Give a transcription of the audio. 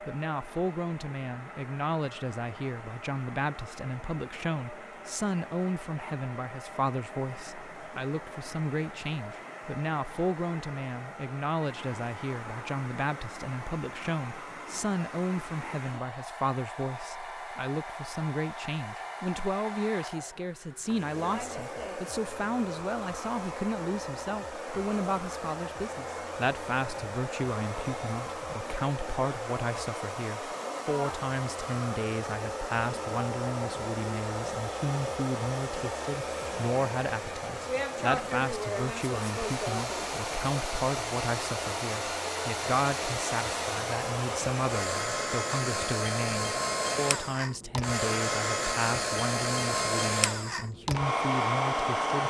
but now full grown to man, acknowledged as I hear by John the Baptist and in public shown, Son owned from heaven by his Father's voice. I looked for some great change, but now full grown to man, acknowledged as I hear by John the Baptist and in public shown, Son owned from heaven by his Father's voice. I looked for some great change. When 12 years he scarce had seen, I lost him, but so found as well I saw he could not lose himself, but went about his Father's business. That fast to virtue I impute not, or count part of what I suffer here. 4 times 10 days I have passed wandering this woody maze, and human food nor tasted, nor had appetite. That fast to virtue I impute not, or count part of what I suffer here. If God can satisfy that need some other way, though hunger still remain. 4 times 10 days I have passed wandering this woody maze, and human food nor tasted,